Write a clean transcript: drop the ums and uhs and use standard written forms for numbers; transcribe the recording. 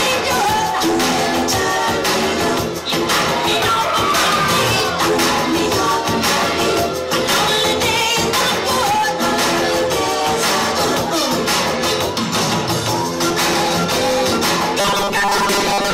(no speech)